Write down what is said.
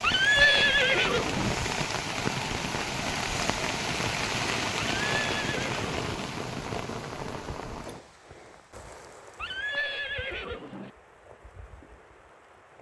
(no speech)